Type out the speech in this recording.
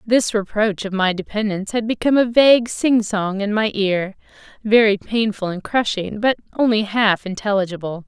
This reproach of my dependence had become a vague sing-song in my ear, very painful and crushing, but only half intelligible.